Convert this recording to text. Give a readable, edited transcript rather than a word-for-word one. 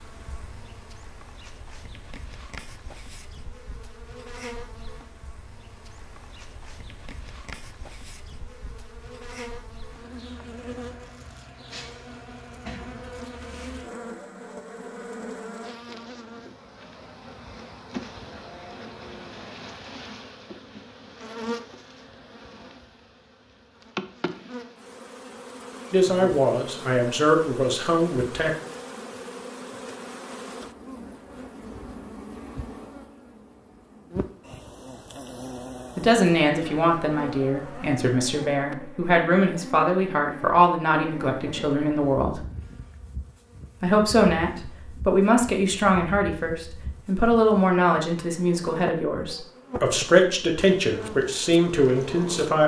As I was, I observed it was hung with "A dozen Nans if you want them, my dear," answered Mr. Bear, who had room in his fatherly heart for all the naughty, neglected children in the world. "I hope so, Nat, but we must get you strong and hearty first, and put a little more knowledge into this musical head of yours." Of stretched attentions which seemed to intensify